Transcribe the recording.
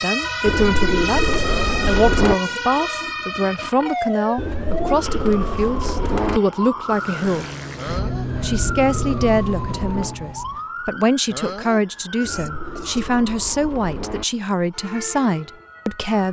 Then they turned to the left and walked along a path that ran from the canal across the green fields to what looked like a hill. She scarcely dared look at her mistress, but when she took courage to do so, she found her so white that she hurried to her side. Care